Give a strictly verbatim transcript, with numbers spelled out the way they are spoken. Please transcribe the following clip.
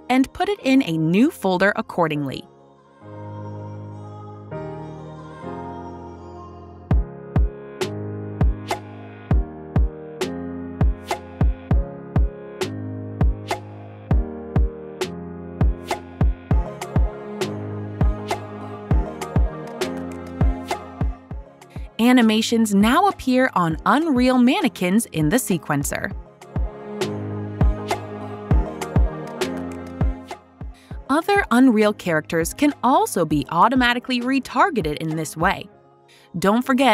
and put it in a new folder accordingly. Animations now appear on Unreal mannequins in the sequencer. Other Unreal characters can also be automatically retargeted in this way. Don't forget